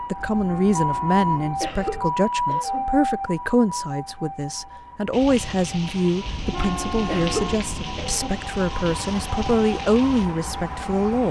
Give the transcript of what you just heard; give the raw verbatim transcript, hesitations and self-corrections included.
The common reason of man in its practical judgments perfectly coincides with this, and always has in view the principle here suggested. Respect for a person is properly only respect for the law.